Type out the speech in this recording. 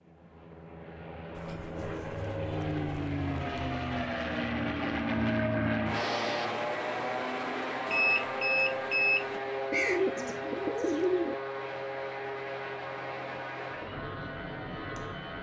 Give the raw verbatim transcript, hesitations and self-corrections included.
(no speech)